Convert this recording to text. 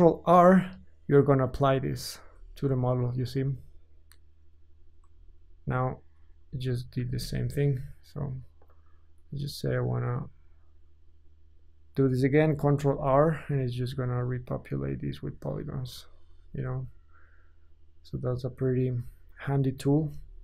Control-R, you're going to apply this to the model, you see. Now, I just did the same thing. So, I just say I want to do this again, Control-R, and it's just going to repopulate this with polygons, you know. So that's a pretty handy tool.